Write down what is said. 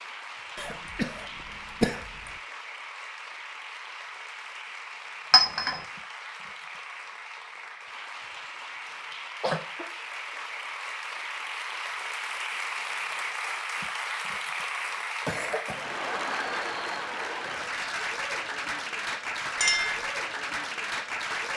(no speech)